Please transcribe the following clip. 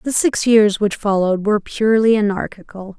The 6 years which followed were purely anarchical.